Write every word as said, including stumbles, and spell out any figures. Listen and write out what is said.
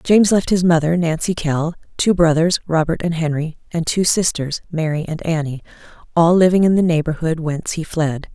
James left his mother, Nancy Kell, two brothers, Robert and Henry, and two sisters, Mary and Annie, all living in the neighborhood whence he fled.